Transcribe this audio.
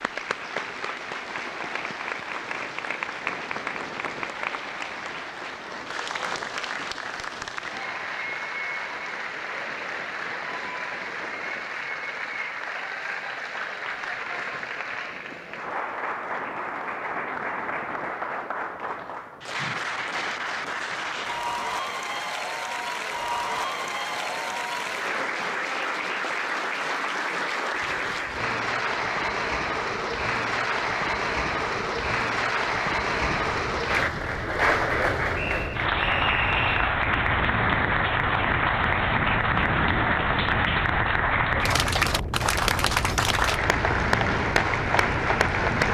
(no speech)